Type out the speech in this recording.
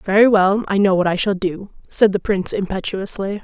"Very well, I know what I shall do," said the prince impetuously.